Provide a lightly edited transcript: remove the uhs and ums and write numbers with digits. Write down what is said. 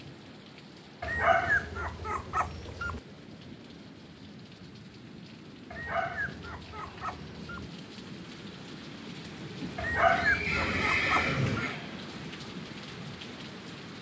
(no speech)